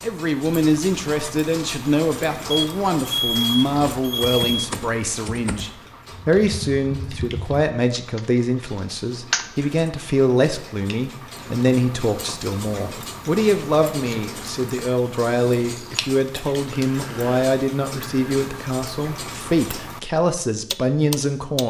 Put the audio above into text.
Every woman is interested and should know about the wonderful Marvel Whirling Spray Syringe. Very soon, through the quiet magic of these influences, he began to feel less gloomy, and then he talked still more. "Would he have loved me," said the Earl dryly, "if you had told him why I did not receive you at the castle? Feet, calluses, bunions and corns.